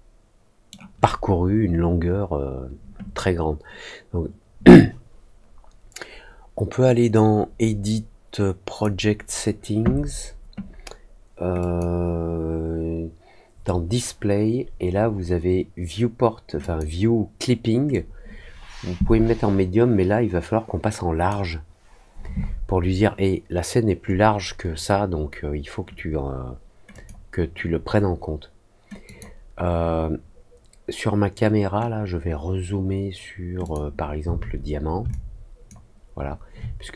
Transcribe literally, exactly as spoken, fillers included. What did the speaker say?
parcouru une longueur euh, très grande. Donc, on peut aller dans Edit Project Settings, euh, dans Display, et là vous avez Viewport, enfin View Clipping. Vous pouvez me mettre en médium, mais là il va falloir qu'on passe en large pour lui dire, et la scène est plus large que ça, donc euh, il faut que tu, euh, que tu le prennes en compte. Euh, sur ma caméra, là, je vais rezoomer sur, euh, par exemple, le diamant. Voilà. Puisque